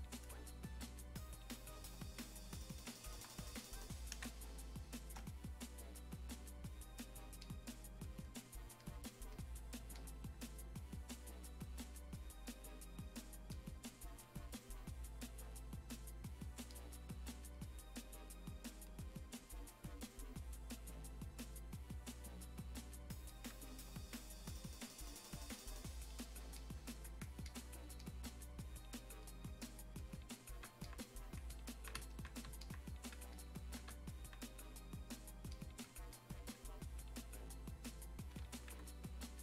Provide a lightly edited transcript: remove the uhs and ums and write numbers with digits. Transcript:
(no speech)